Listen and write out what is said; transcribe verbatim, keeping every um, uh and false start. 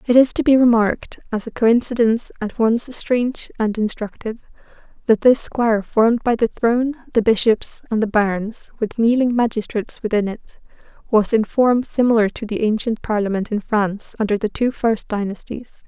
It is to be remarked, as a coincidence at once strange and instructive, that this square formed by the throne, the bishops, and the barons, with kneeling magistrates within it, was in form similar to the ancient parliament in France under the two first dynasties.